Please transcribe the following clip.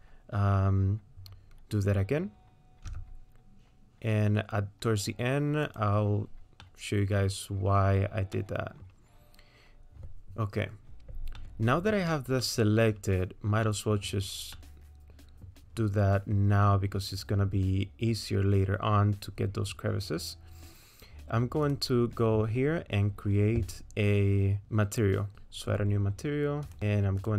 Do that again. And towards the end, I'll show you guys why I did that. Okay. Now that I have this selected, might as well just do that now because it's gonna be easier later on to get those crevices. I'm going to go here and create a material. So add a new material, and I'm going